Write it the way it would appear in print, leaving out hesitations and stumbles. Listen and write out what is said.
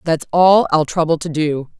That's all I'll trouble to do.